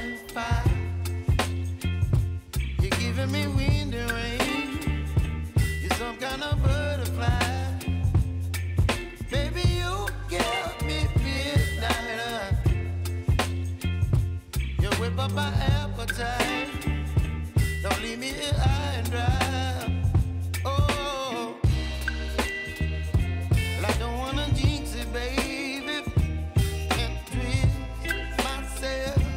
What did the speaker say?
You're giving me wind and rain. You're some kind of butterfly. Baby, you give me midnight. You whip up my appetite. Don't leave me here high and dry. Oh, well, I don't wanna jinx it, baby.